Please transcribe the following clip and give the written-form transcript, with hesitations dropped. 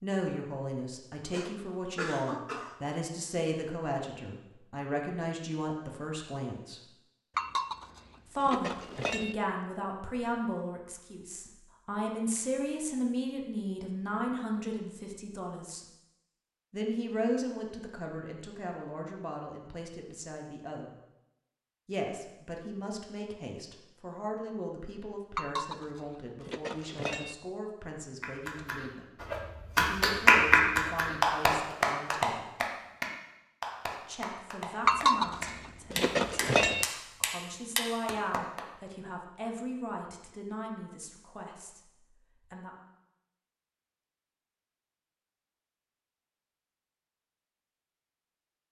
No, Your Holiness, I take you for what you are, that is to say, the coadjutor. I recognized you at the first glance. Father, he began without preamble or excuse, I am in serious and immediate need of $950. Then he rose and went to the cupboard and took out a larger bottle and placed it beside the other. Yes, but he must make haste, for hardly will the people of Paris have revolted before we shall have a score of princes waiting to lead them. Check for that amount, conscious though I am that you have every right to deny me this request, and that